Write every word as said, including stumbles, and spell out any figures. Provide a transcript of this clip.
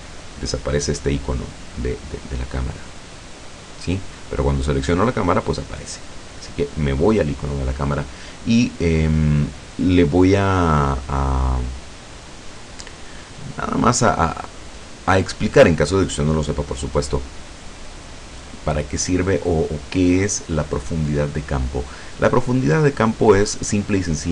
desaparece este icono de, de, de la cámara, ¿sí? Pero cuando selecciono la cámara, pues aparece. Así que me voy al icono de la cámara y eh, le voy a, a nada más a, a, a explicar, en caso de que usted no lo sepa, por supuesto, para qué sirve o, o qué es la profundidad de campo. La profundidad de campo es simple y sencilla